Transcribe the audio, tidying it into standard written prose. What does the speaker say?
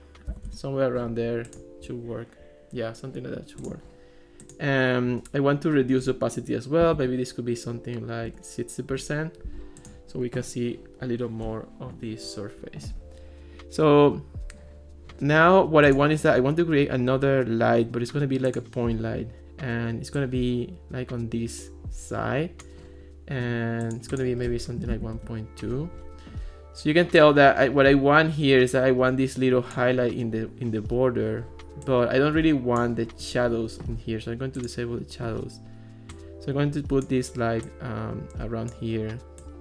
Somewhere around there should work. Yeah, something like that should work. I want to reduce opacity as well. Maybe this could be something like 60%, so we can see a little more of this surface. So now what I want is that I want to create another light, but it's going to be like a point light, and it's going to be like on this side, and it's going to be maybe something like 1.2. So you can tell that what I want here is that I want this little highlight in the border, but I don't really want the shadows in here, so I'm going to disable the shadows. So I'm going to put this like around here,